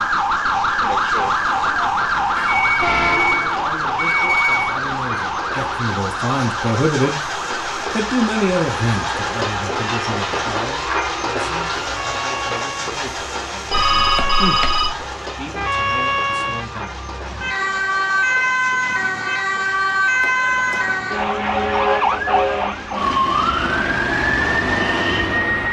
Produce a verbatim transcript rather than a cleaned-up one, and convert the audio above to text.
Questionable signs prohibited, but do many other things to better the condition of the crowd.